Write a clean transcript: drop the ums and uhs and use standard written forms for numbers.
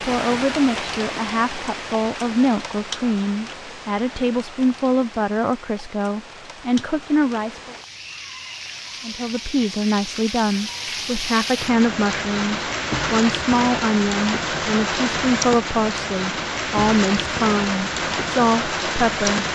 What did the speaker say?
Pour over the mixture a half cupful of milk or cream. Add a tablespoonful of butter or Crisco and cook in a rice bowl until the peas are nicely done. With half a can of mushrooms, 1 small onion, and a teaspoonful of parsley, all minced fine. Salt, pepper,